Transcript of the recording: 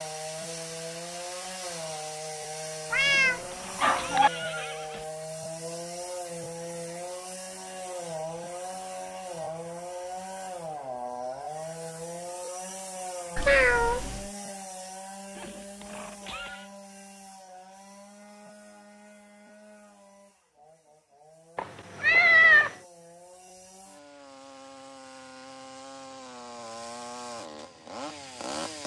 (no speech)